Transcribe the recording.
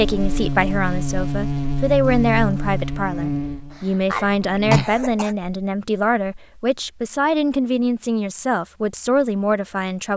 taking a seat by her on the sofa, for they were in their own private parlour. "You may find unaired bed linen and an empty larder, which, beside inconveniencing yourself, would sorely mortify and trouble